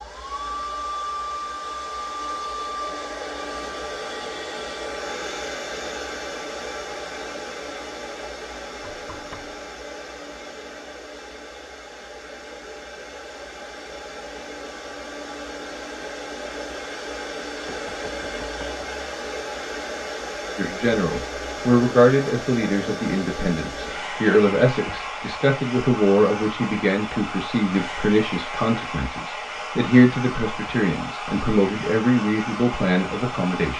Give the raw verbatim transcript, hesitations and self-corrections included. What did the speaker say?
General were regarded as the leaders of the independents. The Earl of Essex, disgusted with a war of which he began to foresee the pernicious consequences, adhered to the Presbyterians and promoted every reasonable plan of accommodation.